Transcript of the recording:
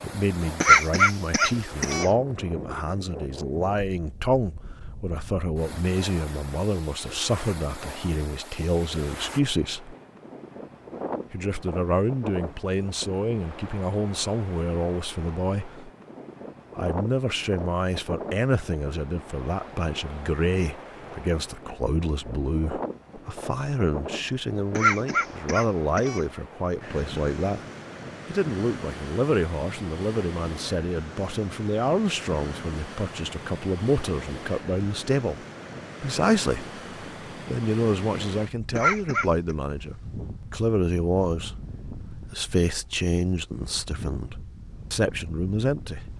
It made me grind my teeth and long to get my hands on his lying tongue, when I thought of what Maisie and my mother must have suffered after hearing his tales and excuses. He drifted around doing plain sewing and keeping a home somewhere always for the boy. I'd never strained my eyes for anything as I did for that patch of grey against a cloudless blue. A fire and shooting in one night was rather lively for a quiet place like that. He didn't look like a livery horse, and the liveryman said he had bought him from the Armstrongs when they purchased a couple of motors and cut down the stable. Precisely. Then you know as much as I can tell you, replied the manager. Clever as he was, his face changed and stiffened. The reception room was empty.